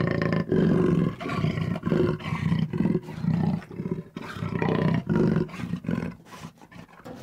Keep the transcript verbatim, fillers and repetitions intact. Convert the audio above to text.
(no speech)